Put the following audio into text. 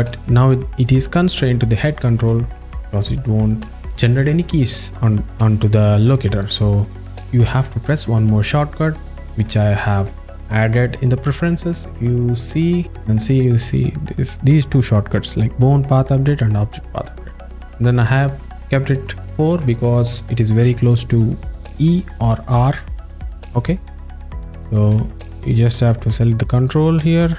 but now it is constrained to the head control because it won't generate any keys onto the locator. So you have to press one more shortcut, which I have added in the preferences. You see these two shortcuts, like bone path update and object path update. And then I have kept it 4 because it is very close to E or R. Okay, so you just have to select the control here